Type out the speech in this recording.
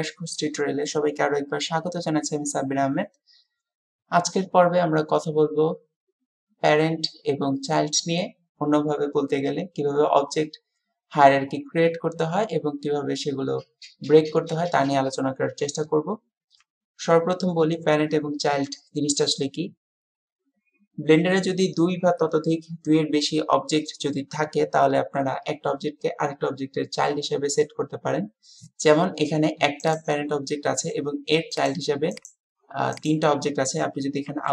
টিউটোরিয়ালে সবাইকে আরো একবার স্বাগত জানাচ্ছি। আমি সাব্বির আহমেদ। আজকের পর্বে আমরা কথা বলবো প্যারেন্ট এবং চাইল্ড নিয়ে। অন্যভাবে বলতে গেলে কিভাবে অবজেক্ট হায়ারার্কি ক্রিয়েট করতে হয় এবং কিভাবে সেগুলো ব্রেক করতে হয় তা নিয়ে আলোচনা করার চেষ্টা করব। সর্বপ্রথম বলি প্যারেন্ট এবং চাইল্ড জিনিসটা আসলে কি। ব্লেন্ডারে যদি দুই বা ততোধিক দুইয়ের বেশি অবজেক্ট যদি থাকে তাহলে আপনারা একটা অবজেক্টকে আরেকটা অবজেক্টের চাইল্ড হিসেবে সেট করতে পারেন। যেমন এখানে একটা প্যারেন্ট অবজেক্ট আছে এবং এর চাইল্ড হিসেবে তিনটা অবজেক্ট আছে। আপনি যদি এখানে